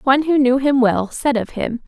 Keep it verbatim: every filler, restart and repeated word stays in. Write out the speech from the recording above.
One who knew him well said of him,